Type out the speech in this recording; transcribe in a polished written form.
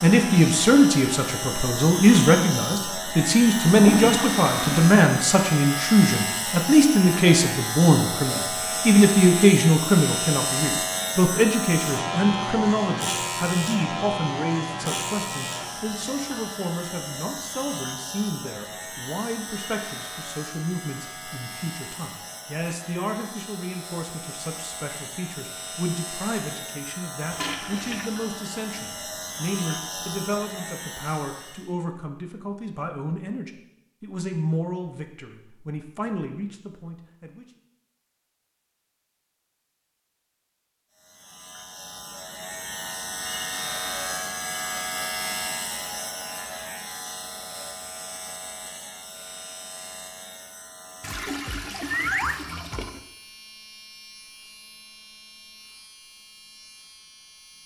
and if the absurdity of such a proposal is recognized, it seems to many justified to demand such an intrusion, at least in the case of the born criminal, even if the occasional criminal cannot be reached. Both educators and criminologists have indeed often raised such questions, and social reformers have not seldom seen their wide perspectives for social movements in future time. Yes, the artificial reinforcement of such special features would deprive education of that which is the most essential, namely, the development of the power to overcome difficulties by own energy. It was a moral victory when he finally reached the point at which